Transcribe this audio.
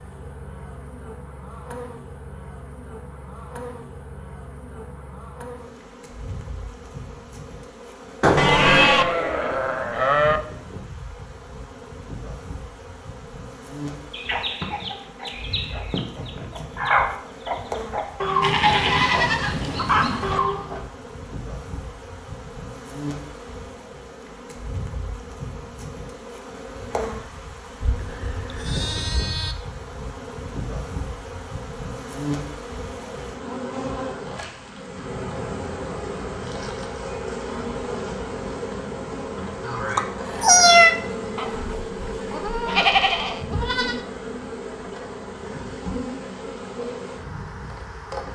(no speech)